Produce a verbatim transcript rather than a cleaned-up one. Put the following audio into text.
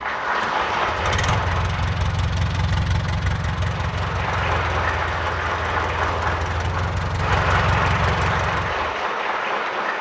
(no speech)